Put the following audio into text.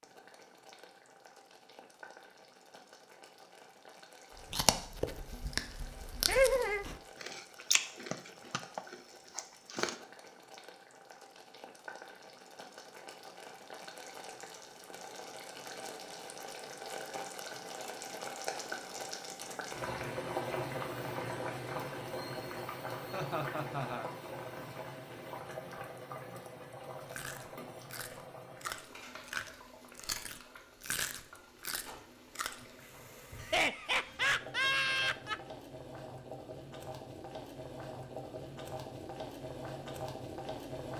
(no speech)